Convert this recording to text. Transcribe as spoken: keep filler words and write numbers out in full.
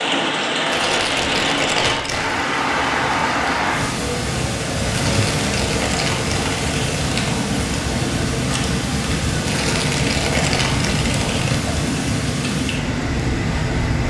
(no speech)